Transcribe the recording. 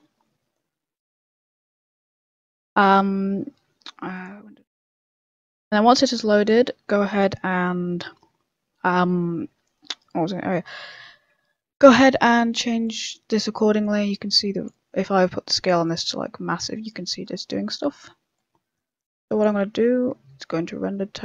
And then once it is loaded, go ahead and go ahead and change this accordingly. You can see if I put the scale on this to like massive, you can see this doing stuff. So what I'm going to do is go into render